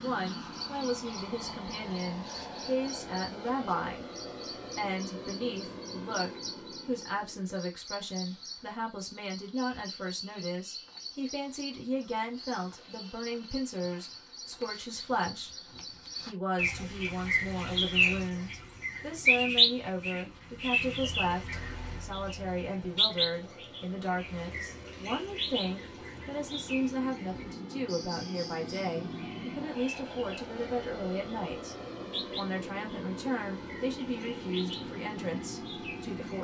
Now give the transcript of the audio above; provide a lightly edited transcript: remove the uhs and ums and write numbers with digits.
One, while listening to his companion, gazed at the rabbi, and beneath the look, whose absence of expression the hapless man did not at first notice, he fancied he again felt the burning pincers scorch his flesh. He was to be once more a living wound. This ceremony over, the captive was left, solitary and bewildered, in the darkness. One would think that as he seems to have nothing to do about here by day, he could at least afford to go to bed early at night. On their triumphant return, they should be refused free entrance to the fort.